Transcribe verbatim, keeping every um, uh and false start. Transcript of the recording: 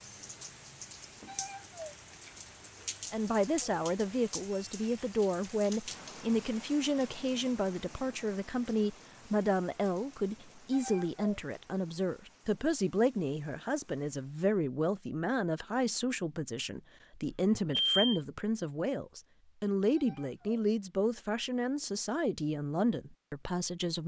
And by this hour, the vehicle was to be at the door when, in the confusion occasioned by the departure of the company, Madame L. could easily enter it unobserved. To Percy Blakeney, her husband is a very wealthy man of high social position, the intimate friend of the Prince of Wales, and Lady Blakeney leads both fashion and society in London. Her passages of